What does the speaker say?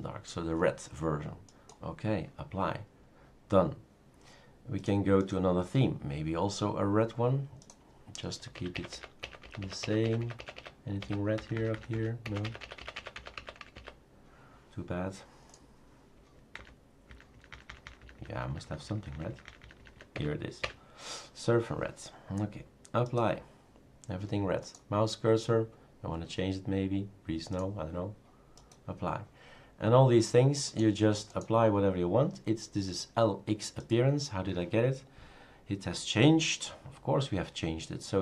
dark, so the red version. Okay, apply, done. We can go to another theme, maybe also a red one, just to keep it the same. Anything red here, up here? No? Too bad. Yeah, I must have something red. Here it is. Surfer red. Okay, apply. Everything red. Mouse cursor. I want to change it maybe. Breeze no, I don't know. Apply. And all these things, you just apply whatever you want. This is LX appearance. How did I get it? It has changed. Of course we have changed it. So